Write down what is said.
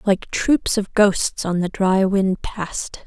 like troops of ghosts on the dry wind past.